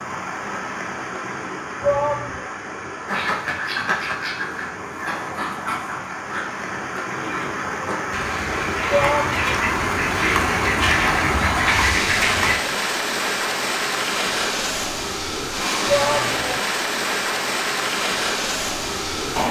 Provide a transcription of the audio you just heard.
(no speech)